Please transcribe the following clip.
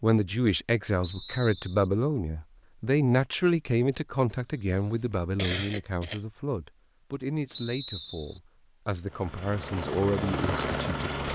when the Jewish exiles were carried to Babylonia, they naturally came into contact again with the Babylonian account of the flood, but in its later form, as the comparisons already instituted